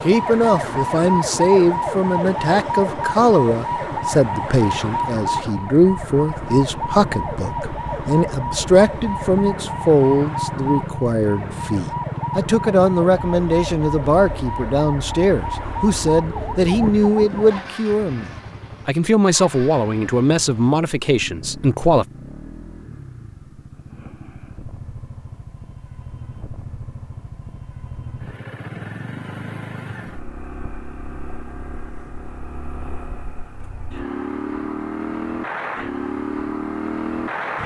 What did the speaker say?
"Keep enough if I'm saved from an attack of cholera," said the patient as he drew forth his pocketbook and abstracted from its folds the required fee. "I took it on the recommendation of the barkeeper downstairs, who said that he knew it would cure me." I can feel myself wallowing into a mess of modifications and